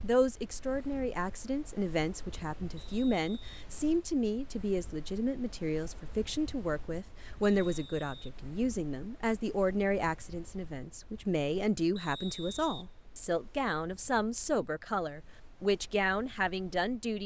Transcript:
Those extraordinary accidents and events which happen to few men seemed to me to be as legitimate materials for fiction to work with, when there was a good object in using them, as the ordinary accidents and events which may and do happen to us all. Silk gown of some sober colour, which gown having done duty